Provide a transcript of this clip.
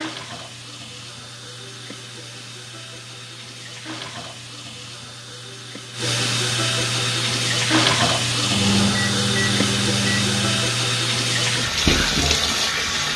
(no speech)